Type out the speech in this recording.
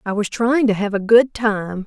I was trying to have a good time.